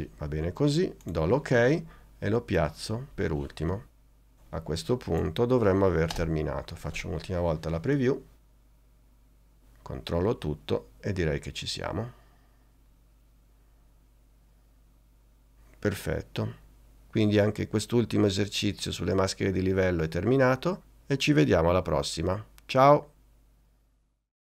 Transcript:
Va bene così, do l'ok e lo piazzo per ultimo. A questo punto dovremmo aver terminato. Faccio un'ultima volta la preview, controllo tutto e direi che ci siamo. Perfetto. Quindi anche quest'ultimo esercizio sulle maschere di livello è terminato e ci vediamo alla prossima. Ciao!